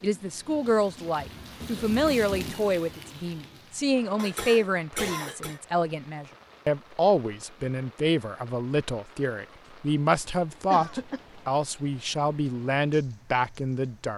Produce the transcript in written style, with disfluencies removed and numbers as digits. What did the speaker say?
It is the schoolgirl's delight to familiarly toy with its demon, seeing only favor and prettiness in its elegant measure. I have always been in favor of a little theory. We must have thought, else we shall be landed back in the dark.